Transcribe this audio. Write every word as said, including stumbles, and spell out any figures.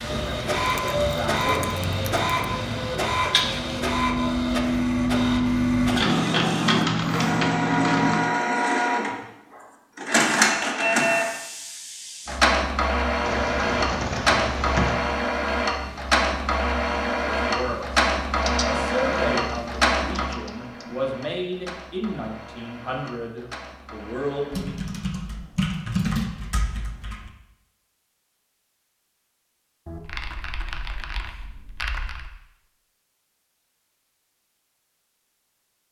In nineteen hundred, the world